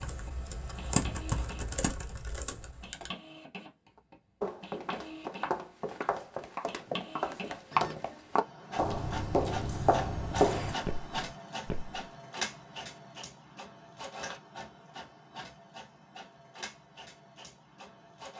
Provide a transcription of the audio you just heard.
(no speech)